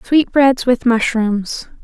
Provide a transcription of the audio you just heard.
Sweetbreads with mushrooms.